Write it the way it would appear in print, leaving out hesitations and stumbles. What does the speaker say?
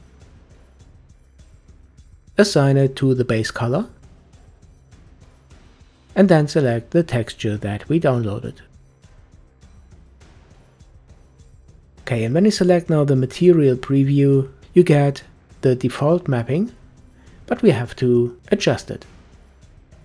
Assign it to the base color, and then select the texture that we downloaded. Okay, and when you select now the material preview, you get the default mapping, but we have to adjust it.